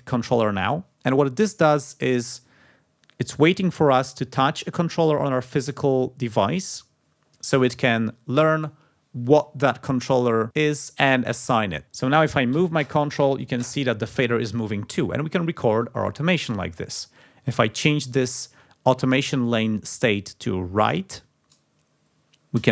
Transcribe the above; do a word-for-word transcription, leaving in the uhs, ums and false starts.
controller now. And what this does is it's waiting for us to touch a controller on our physical device so it can learn what that controller is and assign it. So now if I move my control, you can see that the fader is moving too, and we can record our automation like this. If I change this automation lane state to right,